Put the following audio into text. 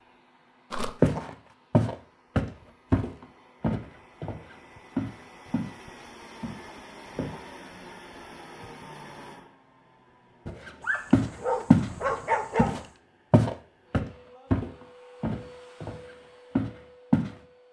(no speech)